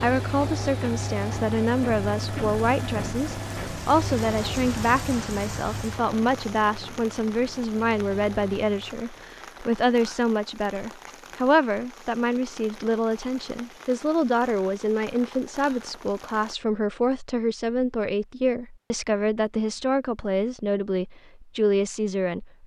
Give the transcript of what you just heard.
I recall the circumstance that a number of us wore white dresses, also that I shrank back into myself and felt much abashed when some verses of mine were read by the editor, with others so much better. However, that mine received little attention. His little daughter was in my infant Sabbath school class from her 4th to her 7th or 8th year. I discovered that the historical plays, notably Julius Caesar and